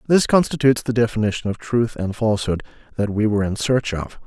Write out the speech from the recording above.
This constitutes the definition of truth and falsehood that we were in search of.